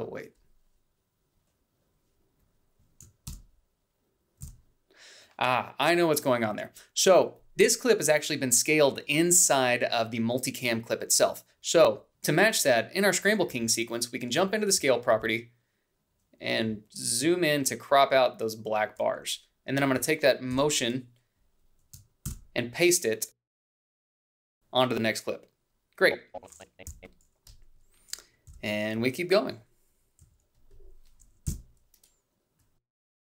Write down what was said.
Oh, wait. I know what's going on there. So this clip has actually been scaled inside of the multicam clip itself. So to match that, in our Scramble King sequence, we can jump into the scale property and zoom in to crop out those black bars. And then I'm going to take that motion and paste it onto the next clip. Great. And we keep going.